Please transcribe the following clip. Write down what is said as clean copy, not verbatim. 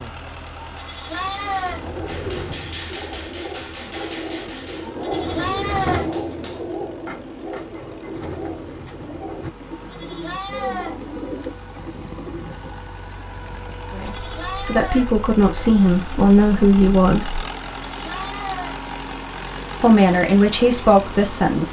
So that people could not see him or know who he was. O manner in which he spoke this sentence